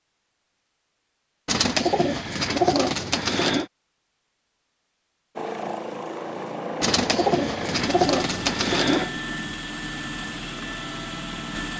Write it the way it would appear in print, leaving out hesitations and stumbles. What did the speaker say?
(no speech)